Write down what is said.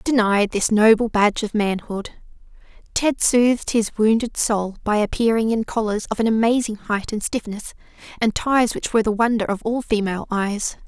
denied this noble badge of manhood. Ted soothed his wounded soul by appearing in collars of an amazing height and stiffness, and ties which were the wonder of all female eyes.